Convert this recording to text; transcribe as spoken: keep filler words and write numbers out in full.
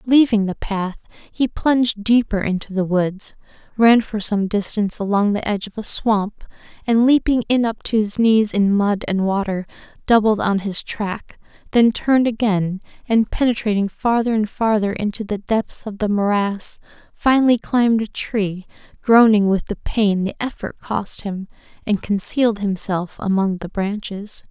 Leaving the path, he plunged deeper into the woods, ran for some distance along the edge of a swamp, and leaping in up to his knees in mud and water, doubled on his track, then turned again, and penetrating farther and farther into the depths of the morass, finally climbed a tree, groaning with the pain the effort cost him, and concealed himself among the branches.